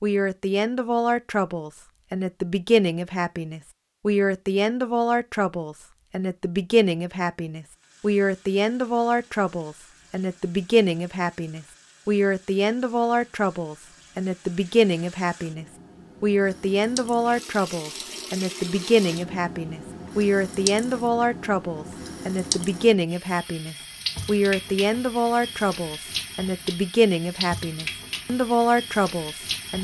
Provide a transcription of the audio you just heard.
We are at the end of all our troubles and at the beginning of happiness. We are at the end of all our troubles and at the beginning of happiness. We are at the end of all our troubles and at the beginning of happiness. We are at the end of all our troubles and at the beginning of happiness. We are at the end of all our troubles and at the beginning of happiness. We are at the end of all our troubles and at the beginning of happiness. We are at the end of all our troubles and at the beginning of happiness. End of all our troubles and